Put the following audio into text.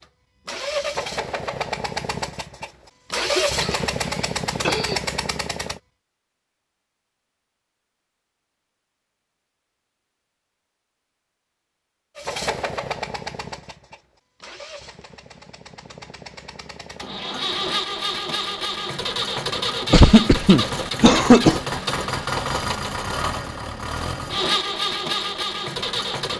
(no speech)